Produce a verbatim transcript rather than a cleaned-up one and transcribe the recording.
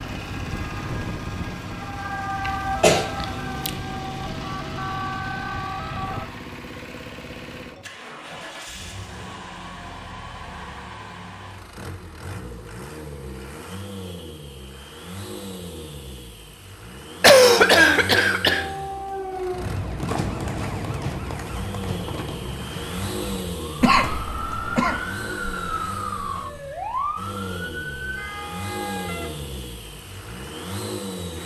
(no speech)